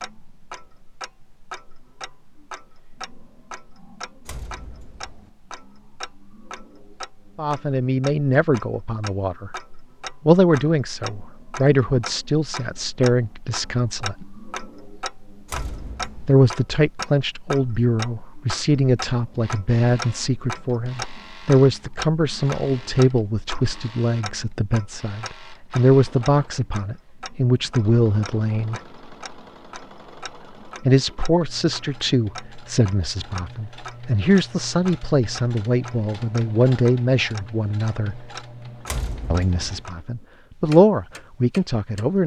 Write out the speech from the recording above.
Boffin and me may never go upon the water. While they were doing so, Riderhood still sat staring disconsolate. There was the tight-clenched old bureau, receding atop like a bad and secret forehead. There was the cumbersome old table with twisted legs at the bedside, and there was the box upon it, in which the will had lain. "And his poor sister, too," said Mrs. Boffin. "And here's the sunny place on the white wall where they one day measured one another." Telling Mrs. Boffin, "But Laura, we can talk it over